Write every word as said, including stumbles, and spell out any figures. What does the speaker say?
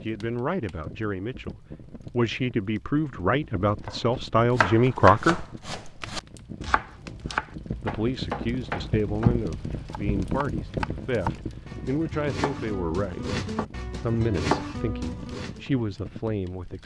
He had been right about Jerry Mitchell. Was she to be proved right about the self-styled Jimmy Crocker? The police accused the stablemen of being parties to the theft, in which I think they were right. Some minutes thinking. She was aflame with